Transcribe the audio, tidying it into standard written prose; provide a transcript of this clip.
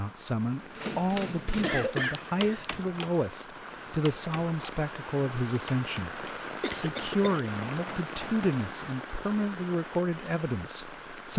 summon all the people from the highest to the lowest to the solemn spectacle of his ascension, securing multitudinous and permanently recorded evidence